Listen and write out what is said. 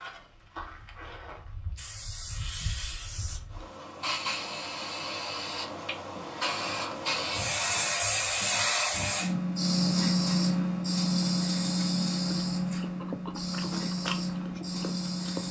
(no speech)